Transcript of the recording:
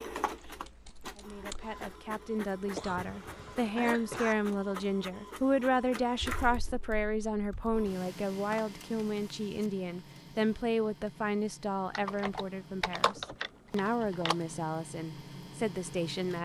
made a pet of Captain Dudley's daughter, the harum-scarum little Ginger, who would rather dash across the prairies on her pony like a wild Comanche Indian than play with the finest doll ever imported from Paris. "An hour ago, Miss Allison," said the station master.